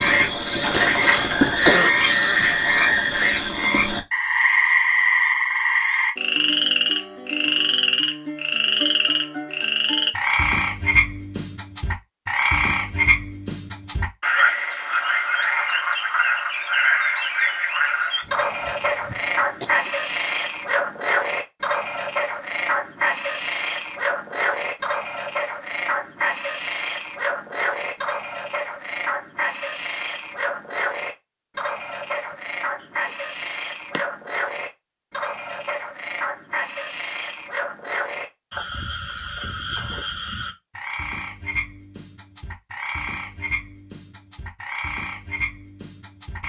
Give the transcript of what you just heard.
(no speech)